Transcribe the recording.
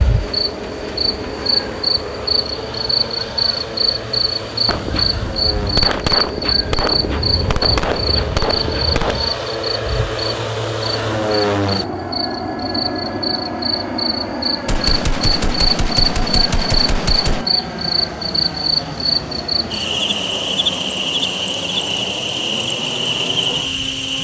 (no speech)